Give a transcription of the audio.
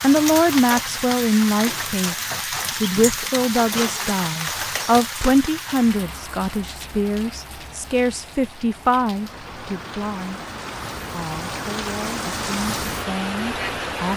And the Lord Maxwell in like case did Whitfill Douglas die, of 20,000 Scottish spears, scarce 55 did fly. All for war the kings defend,